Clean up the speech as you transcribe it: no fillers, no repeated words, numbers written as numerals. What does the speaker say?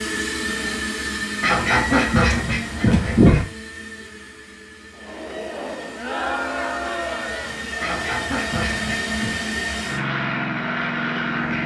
(no speech)